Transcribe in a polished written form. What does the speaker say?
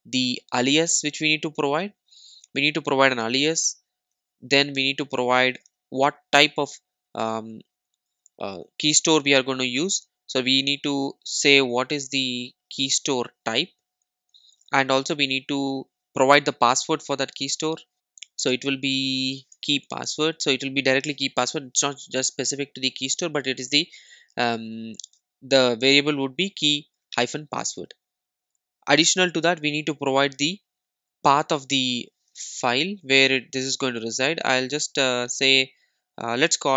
the alias which we need to provide. We need to provide an alias. Then we need to provide what type of key store we are going to use. So we need to say what is the key store type, and also we need to provide the password for that key store. So it will be key password. So it will be directly key password. It's not just specific to the key store, but it is the variable would be key - password. Additional to that, we need to provide the path of the file where this is going to reside. I'll just say let's call